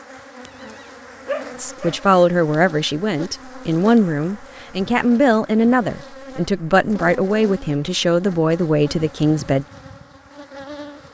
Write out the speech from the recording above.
which followed her wherever she went, in one room, and Cap'n Bill in another, and took Button-Bright away with him to show the boy the way to the king's bed.